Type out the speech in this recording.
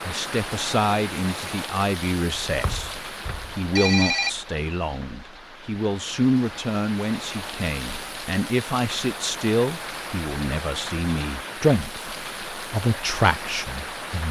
I step aside into the ivy recess. He will not stay long. He will soon return whence he came, and if I sit still, he will never see me. Strength of attraction in